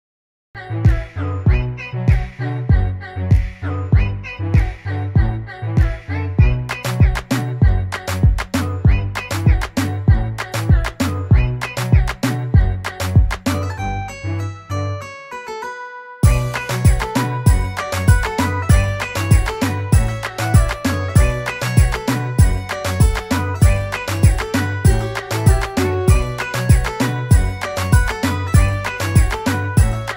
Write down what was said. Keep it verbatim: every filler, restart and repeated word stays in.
(no speech)